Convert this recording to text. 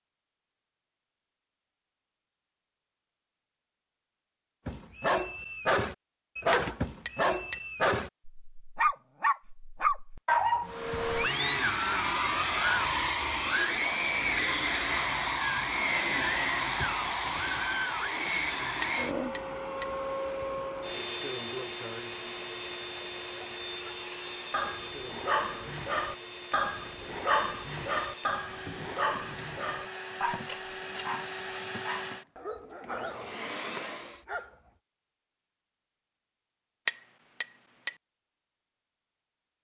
(no speech)